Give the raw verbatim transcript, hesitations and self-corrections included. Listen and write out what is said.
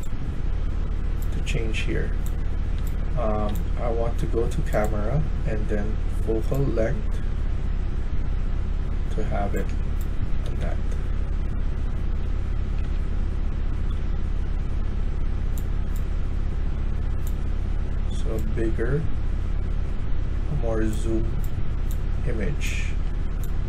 to change here. Um, I want to go to camera and then focal length to have it on that. So bigger, more zoom image.